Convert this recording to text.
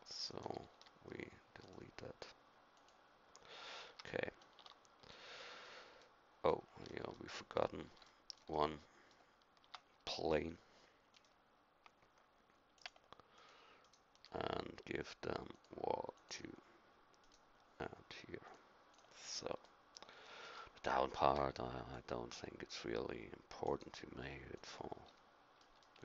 So we delete that. Okay. Oh, yeah, we've forgotten one plane. And give them wall2 and here. So the down part, I don't think it's really important to make it for